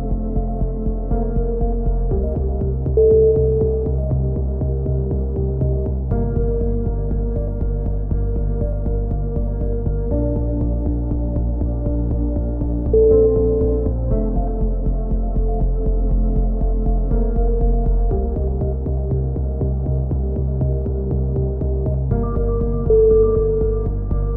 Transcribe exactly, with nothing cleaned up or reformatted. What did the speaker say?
(no speech)